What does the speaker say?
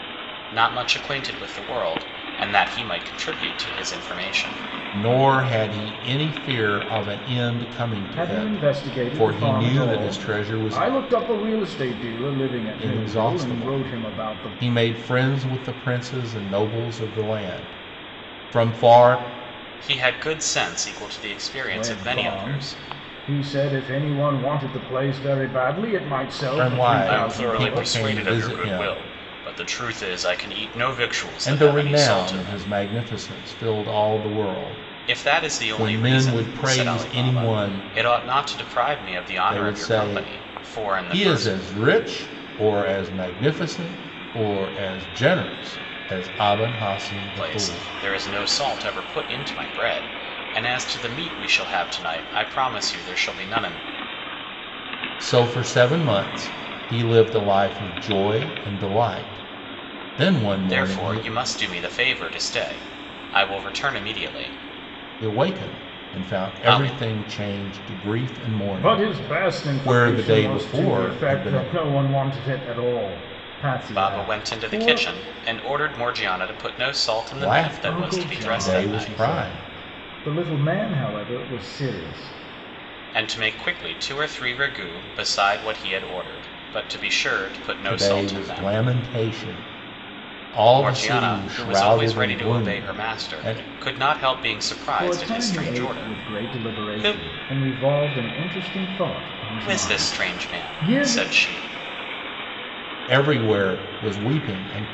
not much acquainted with the world, and that he might contribute to his information. Nor had he any fear of an end coming to him, for he knew that his treasure was... I looked up a real estate dealer living at inexhaustible and wrote him about them. He made friends with the princes and nobles of the land. From far... He had good sense equal to the experience of many others. He said if anyone wanted the place very badly, it might sell for 3,000. I am thoroughly persuaded of your goodwill. But the truth is, I can eat no victuals that have any salt in them. And the renown of his magnificence filled all the world. If that is the only reason, when men would praise anyone, it ought not to deprive me of the honor of your company. For in the he is as rich, or as magnificent, or as generous as Aben Hassan the Fool. There is no salt ever put into my bread, and as to the meat we shall have tonight, I promise you there shall be none in it. So for 7 months he lived a life of joy and delight. Then one morning... Therefore you must do me the favor to stay. I will return immediately. He awakened and found everything changed to grief and mourning. But his best where the day before had been that no one wanted it at all. Baba went into the kitchen and ordered Morgiana to put no salt in the meat that was to be dressed that night. The little man, however, was serious. And to make quickly 2 or 3 ragout beside what he had ordered, but to be sure to put no salt in them. Lamentation. All Morgiana, who was always ready to obey her master, could not help being surprised at his strange order. With great deliberation, and revolved an interesting thought. Who is this strange man? Said she. Everywhere was weeping and